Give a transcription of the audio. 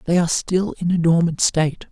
they are still in a dormant state.